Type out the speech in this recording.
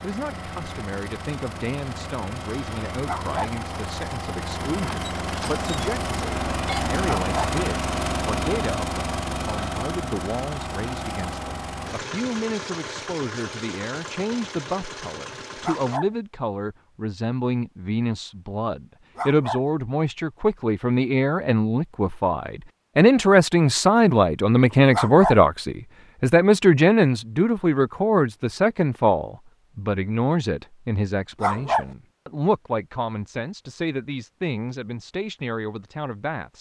It is not customary to think of Dan Stone raising an outcry against the sentence of exclusion, but subjectively, Aerolites did, or data of them, bombarded the walls raised against them. A few minutes of exposure to the air changed the buff color to a livid color resembling venous blood. It absorbed moisture quickly from the air and liquefied. An interesting sidelight on the mechanics of orthodoxy is that Mr. Jennings dutifully records the second fall, but ignores it in his explanation. It looked like common sense to say that these things had been stationary over the town of Bath